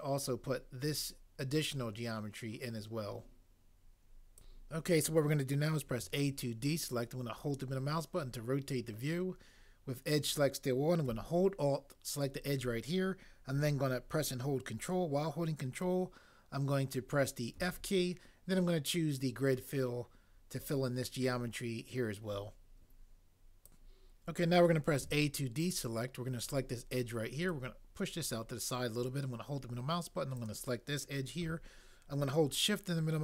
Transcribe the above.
also put this additional geometry in as well. Okay, so what we're going to do now is press A to deselect. I'm going to hold the middle mouse button to rotate the view. With edge select still on, I'm going to hold Alt, select the edge right here. I'm then going to press and hold Control. While holding Control, I'm going to press the F key. Then I'm going to choose the grid fill to fill in this geometry here as well. Okay, now we're going to press A to deselect. We're going to select this edge right here. We're going to push this out to the side a little bit. I'm going to hold the middle mouse button. I'm going to select this edge here. I'm going to hold Shift in the middle